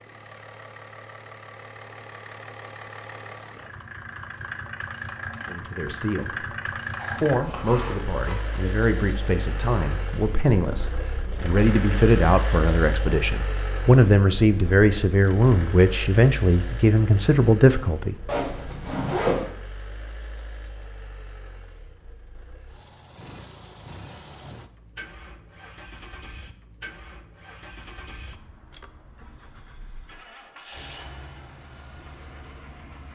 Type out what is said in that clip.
into their steel. For most of the party, in a very brief space of time, were penniless and ready to be fitted out for another expedition. One of them received a very severe wound, which eventually gave him considerable difficulty.